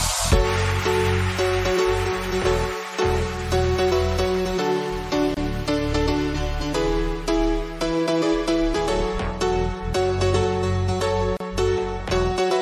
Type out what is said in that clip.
(no speech)